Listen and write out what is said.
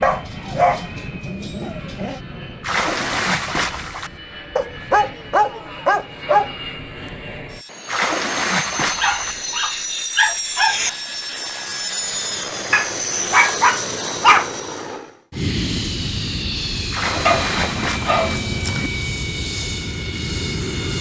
(no speech)